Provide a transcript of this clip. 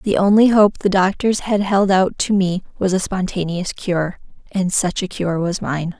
The only hope the doctors had held out to me was a spontaneous cure, and such a cure was mine.